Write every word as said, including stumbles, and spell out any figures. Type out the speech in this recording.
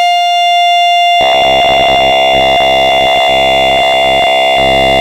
(no speech)